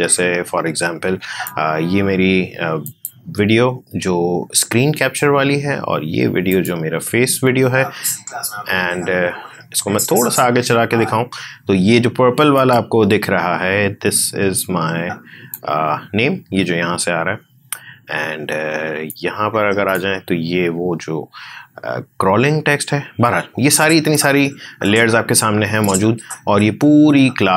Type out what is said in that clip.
जैसे for example ये मेरी वीडियो जो स्क्रीन कैप्चर वाली है और ये वीडियो जो मेरा फेस वीडियो है। एंड इसको मैं थोड़ा सा आगे चला के दिखाऊं तो ये जो पर्पल वाला आपको दिख रहा है, दिस इज़ माय नेम, ये जो यहाँ से आ रहा है। एंड यहाँ पर अगर आ जाएं तो ये वो जो क्रॉलिंग टेक्स्ट है। बहरहाल ये सारी इतनी सारी लेयर्स आपके सामने हैं मौजूद और ये पूरी क्लास